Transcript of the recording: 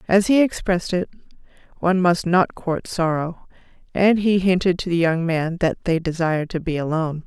As he expressed it, one must not court sorrow, and he hinted to the young man that they desired to be alone.